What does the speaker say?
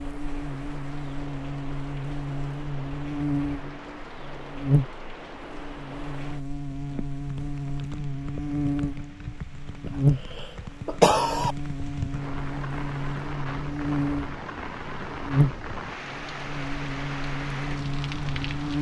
(no speech)